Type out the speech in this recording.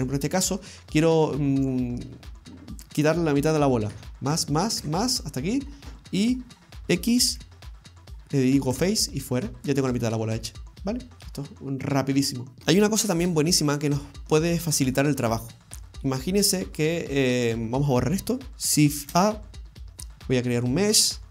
ejemplo, en este caso, quiero quitarle la mitad de la bola. Más, hasta aquí. Y X, le digo face y fuera. Ya tengo la mitad de la bola hecha, ¿vale? Esto es rapidísimo. Hay una cosa también buenísima que nos puede facilitar el trabajo. Imagínense que vamos a borrar esto. Shift A. Voy a crear un mesh.